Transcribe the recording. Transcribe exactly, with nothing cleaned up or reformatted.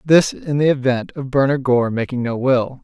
This in the event of Bernard Gore making no will.